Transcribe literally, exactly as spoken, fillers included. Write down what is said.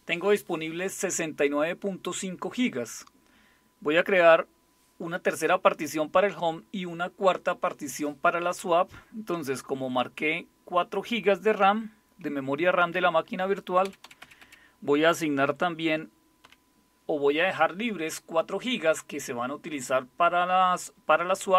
Tengo disponibles sesenta y nueve punto cinco gigas. Voy a crear una tercera partición para el home y una cuarta partición para la swap. Entonces, como marqué cuatro gigas de RAM, de memoria RAM de la máquina virtual, voy a asignar también, o voy a dejar libres cuatro gigas que se van a utilizar para, las, para la swap.